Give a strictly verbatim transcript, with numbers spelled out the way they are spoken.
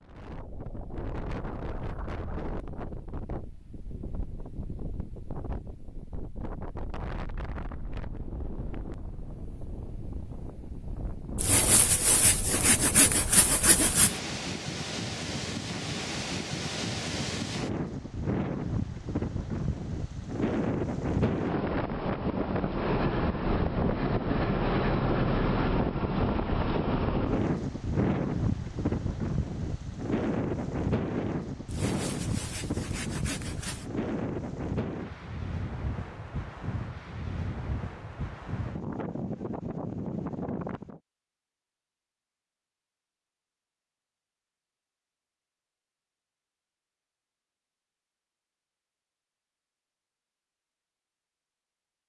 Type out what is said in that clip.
(no speech)